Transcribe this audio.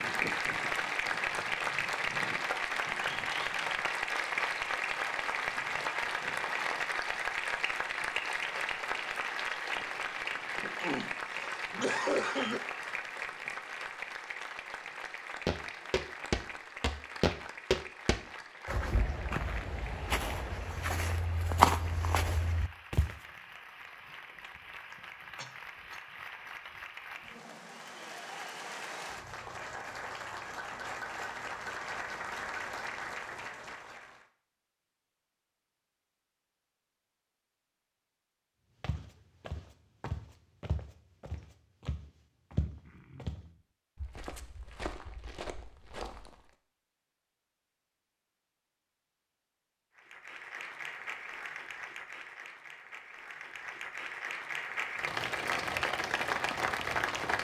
(no speech)